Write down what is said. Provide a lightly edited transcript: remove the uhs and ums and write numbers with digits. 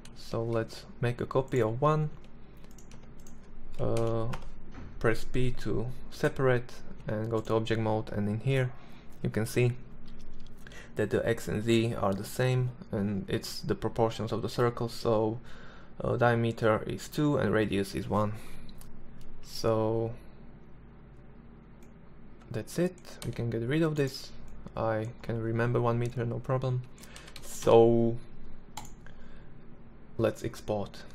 So let's make a copy of 1, press P to separate and go to object mode, and in here you can see that the X and Z are the same and it's the proportions of the circle, so diameter is 2 and radius is 1. So that's it, we can get rid of this. I can remember 1 meter, no problem. So let's export.